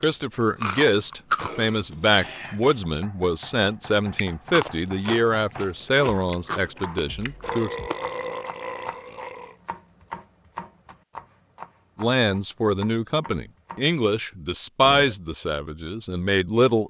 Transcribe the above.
Christopher Gist, a famous backwoodsman, was sent 1750, the year after Céloron's expedition, to lands for the new company. The English despised the savages and made little